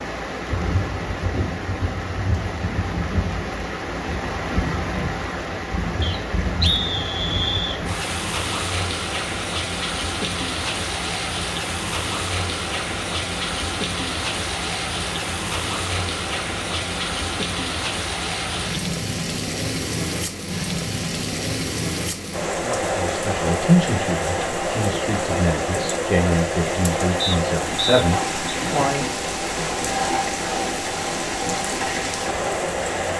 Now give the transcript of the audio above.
Attention to in the streets of Memphis, January 15, 1377. Why?